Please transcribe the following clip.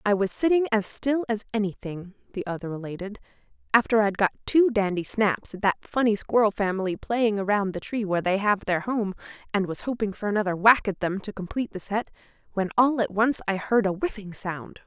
"I was sitting as still as anything," the other related, "after I'd got 2 dandy snaps at that funny squirrel family playing around the tree where they have their home, and was hoping for another whack at them to complete the set, when all at once I heard a whiffing sound